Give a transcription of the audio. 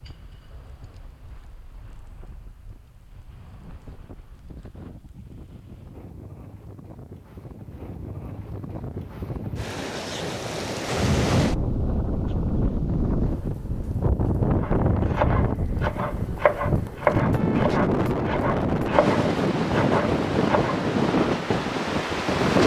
(no speech)